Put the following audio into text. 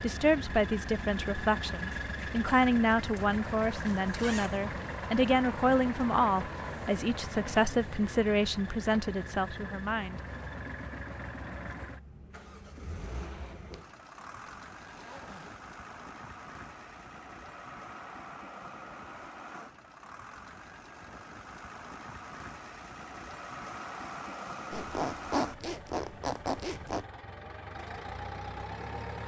disturbed by these different reflections, inclining now to one course and then to another, and again recoiling from all, as each successive consideration presented itself to her mind.